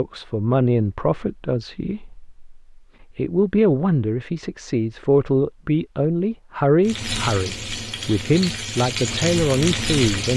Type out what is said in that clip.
looks for money and profit, does he? It will be a wonder if he succeeds, for it'll be only hurry, hurry, with him like the tailor on Easter Eve.